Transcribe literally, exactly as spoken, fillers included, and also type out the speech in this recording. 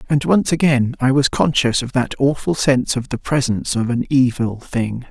And once again I was conscious of that awful sense of the presence of an evil thing.